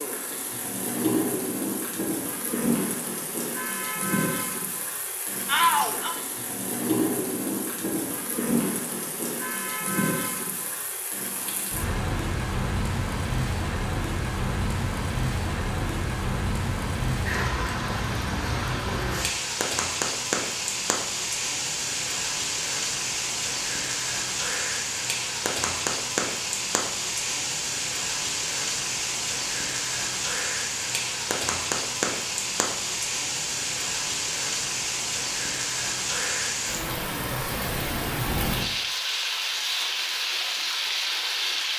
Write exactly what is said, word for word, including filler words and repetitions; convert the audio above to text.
(no speech)